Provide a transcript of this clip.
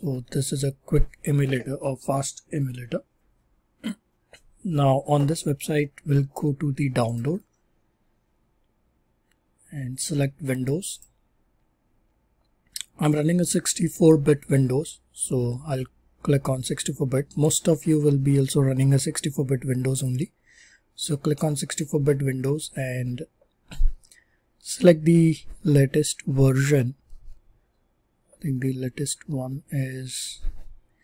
So this is a quick emulator or fast emulator. Now on this website, we'll go to the download and select Windows. I'm running a 64-bit Windows, so I'll click on 64-bit. Most of you will be also running a 64-bit Windows only. So click on 64-bit Windows and select the latest version. I think the latest one is